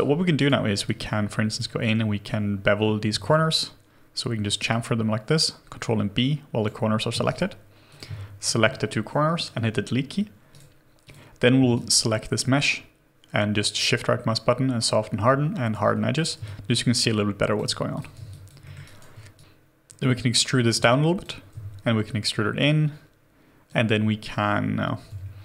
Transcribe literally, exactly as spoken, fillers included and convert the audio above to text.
So what we can do now is we can, for instance, go in and we can bevel these corners. So we can just chamfer them like this, Control and B while the corners are selected. Select the two corners and hit the delete key. Then we'll select this mesh and just shift right mouse button and soften, harden, and harden edges. Just so you can see a little bit better what's going on. Then we can extrude this down a little bit, and we can extrude it in, and then we can uh,